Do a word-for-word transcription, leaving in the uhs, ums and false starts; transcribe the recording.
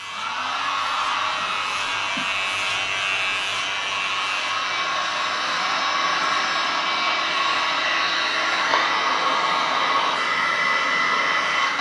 (no speech)